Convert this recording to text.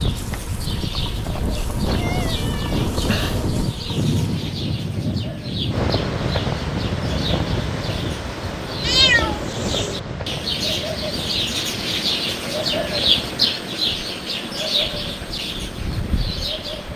(no speech)